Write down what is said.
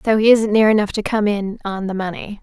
though he isn't near enough to come in on the money.